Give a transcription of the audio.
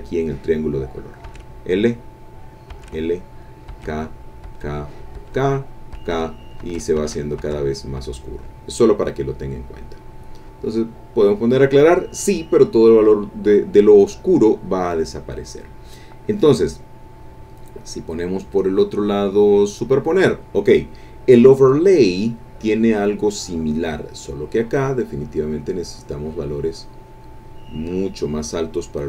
aquí en el triángulo de color. L, L, K, K, K, K, y se va haciendo cada vez más oscuro. Solo para que lo tengan en cuenta. Entonces, ¿podemos poner a aclarar? Sí, pero todo el valor de lo oscuro va a desaparecer. Entonces, si ponemos por el otro lado superponer, ok, el overlay tiene algo similar, solo que acá definitivamente necesitamos valores mucho más altos para